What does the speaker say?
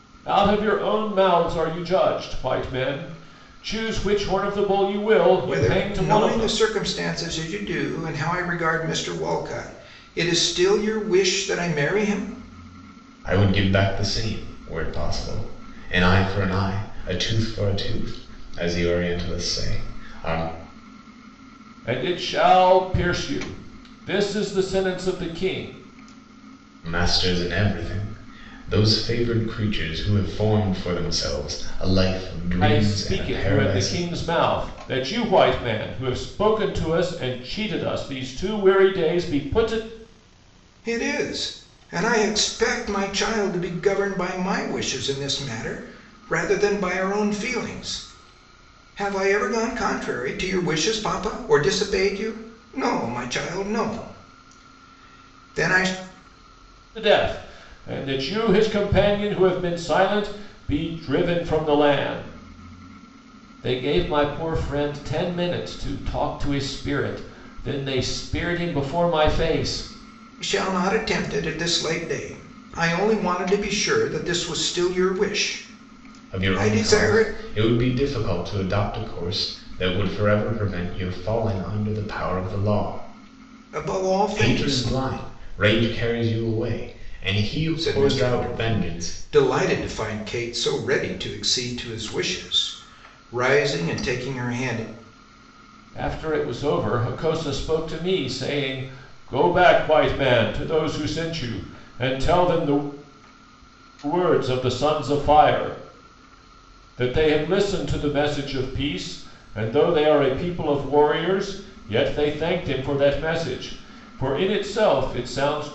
Out of your own mouths are you judged, white men. Choose which horn of the bull you will, you hang to one of them. Knowing the circumstances as you do, and how I regard Mr. Walcott, it is still your wish that I marry him? I would give back the same, were it possible. An eye for an eye, a tooth for a tooth, as the Orientalists say. And it shall pierce you. This is the sentence of the king. Masters in everything, those favored creatures who have formed for themselves a life of dreams and paradise. I speak it here at the king's mouth, that you, white man, who have spoken to us and cheated us these 2 weary days, be put to... It is, and I expect my child to be governed by my wishes in this matter, rather than by our own feelings. Have I ever gone contrary to your wishes, Papa, or disobeyed you? No, my child, no. Then I... to death, and that you, his companion, who have been silent, be driven from the land. They gave my poor friend 10 minutes to talk to his spirit, then they speared him before my face. Shall not attempt it at this late day. I only wanted to be sure that this was still your wish. Of your own desire it would be difficult to adopt a course that would forever prevent your falling under the power of the law. Above all things... Hatred is blind. Rage carries you away, and he who pours out vengeance... Delighted to find Kate so ready to accede to his wishes, rising and taking her hand. After it was over, Hokosa spoke to me, saying, Go back, white man, to those who sent you, and tell them the words of the Sons of Fire, that they have listened to the message of peace, and though they are a people of warriors, yet they thanked him for that message, for in itself it sounds